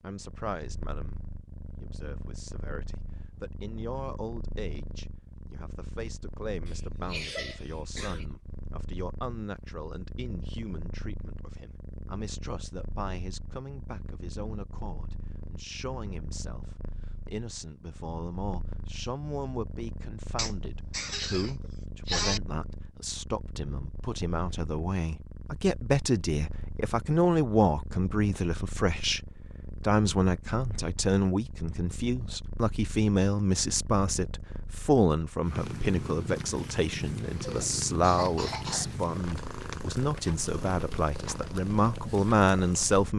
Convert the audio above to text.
"I'm surprised, madam," he observed with severity, "that in your old age you have the face to claim Mr. Bounderby for your son, after your unnatural and inhuman treatment of him. I mistrust that by his coming back of his own accord, and showing himself innocent before them all, someone would be confounded, who, to prevent that, has stopped him and put him out of the way. I get better, dear, if I can only walk and breathe a little fresh. Times when I can't, I turn weak and confused. Lucky female Mrs. Sparsit, fallen from her pinnacle of exaltation into the slough of despond, was not in so bad a plight as that remarkable man and self